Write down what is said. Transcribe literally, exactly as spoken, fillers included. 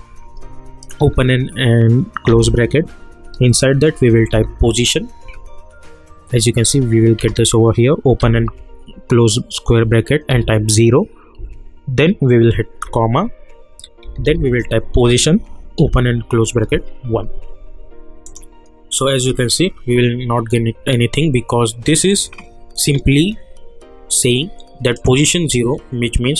open and, and close bracket. Inside that we will type position. As you can see, we will get this over here, open and close square bracket, and type zero. Then we will hit comma. Then we will type position, open and close bracket, one. So as you can see, we will not get anything because this is simply saying that position zero, which means